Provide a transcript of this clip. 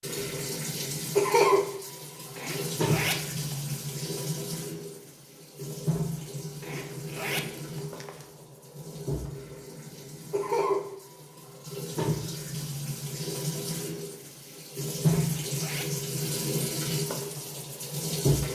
(no speech)